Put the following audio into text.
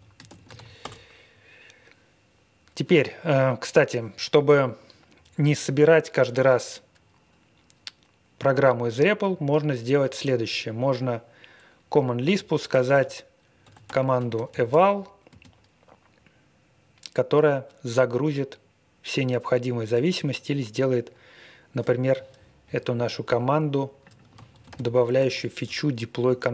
Теперь, кстати, чтобы не собирать каждый раз программу из REPL, можно сделать следующее. Можно Common Lisp сказать команду eval, которая загрузит все необходимые зависимости или сделает, например, эту нашу команду, добавляющую фичу deploy